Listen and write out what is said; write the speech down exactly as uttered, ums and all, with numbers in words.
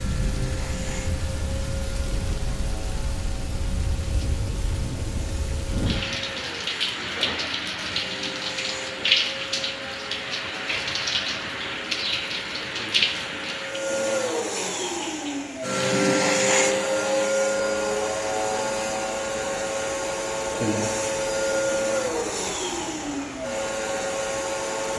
Amen.